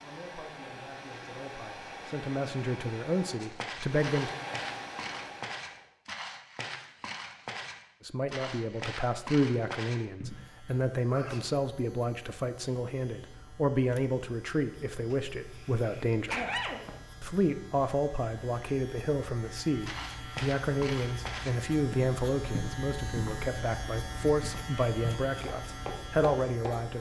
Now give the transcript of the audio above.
sent a messenger to their own city to beg them this might not be able to pass through the Acarnanians, and that they might themselves be obliged to fight single-handed, or be unable to retreat, if they wished it, without danger. The fleet off Olpae blockaded the hill from the sea. The Acarnanians and a few of the Amphilochians, most of whom were kept back by force by the Ambraciots, had already arrived at